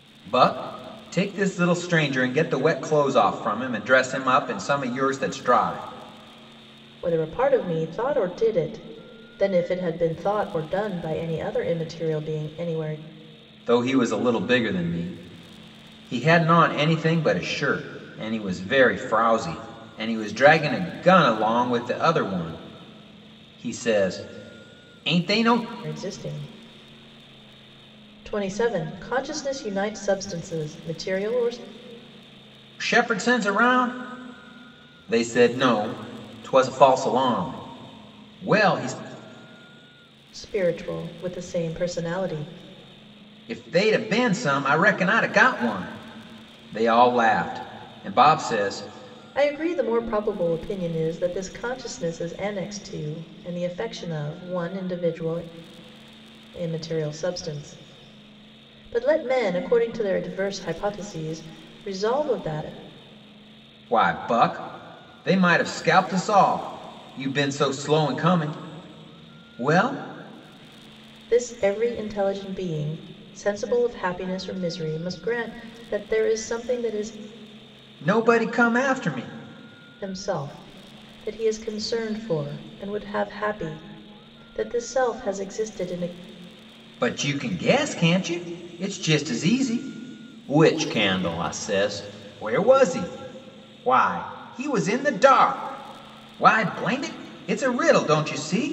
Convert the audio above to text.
Buck, take this little stranger and get the wet clothes off from him and dress him up in some of yours that's dry. Whether a part of me thought or did it, then if it had been thought or done by any other immaterial being anywhere. Though he was a little bigger than me. He hadn't on anything but a shirt, and he was very frowsy, and he was dragging a gun along with the other one. He says, "Ain't they no existing?" 27. Consciousness unites substances, material or... Shepherdson's around? They said no, 'twas a false alarm. Well, he's... Spiritual, with the same personality. If they'd have been some, I reckon I'd have got one. They all laughed, and Bob says, I agree the more probable opinion is that this consciousness is annexed to, and the affection of, one individual immaterial substance. But let men, according to their diverse hypotheses, resolve of that. Why, Buck, they might have scalped us all. You've been so slow in coming. Well? This every intelligent being, sensible of happiness or misery, must grant that there is something that is... Nobody come after me. Himself, that he is concerned for, and would have happy, that this self has existed in a... But you can guess, can't you? It's just as easy. Which candle, I says. Where was he? Why, he was in the dark. Why, blame it, it's a riddle, don't you see?